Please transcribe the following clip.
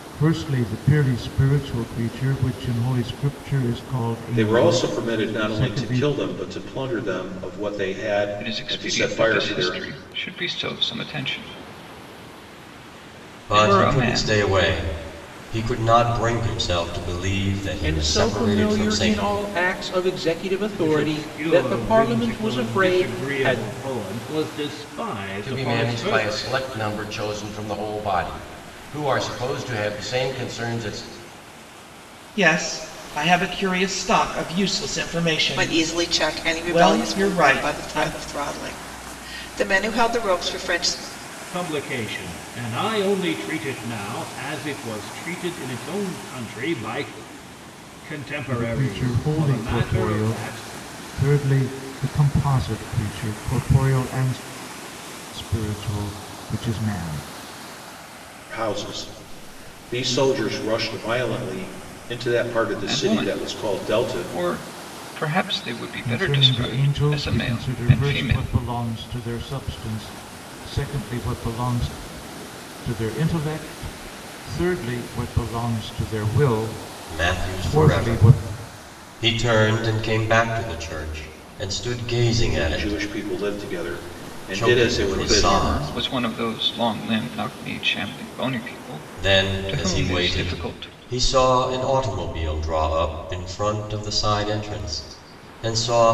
Firstly, the purely spiritual creature, which in Holy Scripture is called angel. They were also permitted not only to kill them, but to plunder them of what they had, and to set fire to their history should bestow some attention. But he couldn't stay away. He could not bring himself to believe that he was separated from Satan. And so familiar in all acts of executive authority that the Parliament was afraid was despised to be managed by a select number chosen from the whole body, who are supposed to have the same concerns as... Yes, I have a curious stock of useless information. But easily check any rebellious movement right. By the time of throttling. The men who held the ropes for French... publication, and I only treat it now as it was treated in its own country by contemporaries. The creature wholly corporeal. Thirdly, the composite creature, corporeal and spiritual, which is man. Houses. These soldiers rushed violently into that part of the city that was called Delta. Or perhaps they would be better described as a male and female. What belongs to their substance. Secondly, what belongs to their intellect. Thirdly, what belongs to their will. Matthew's forever. He turned and came back to the church and stood gazing at it. Jewish people lived together and did as they were bidden. Was one of those long-limbed, knock-kneed, shambling, bony people. Then, as he waited, he saw an automobile draw up in front of the side entrance, and saw